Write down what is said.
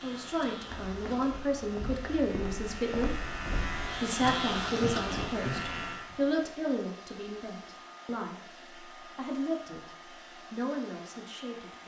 I was trying to find the one person who could clearly Mrs. Pitman. He sat back with his eyes closed. He looked ill enough to be in bed. Life. I had lived it. No one else had shaped it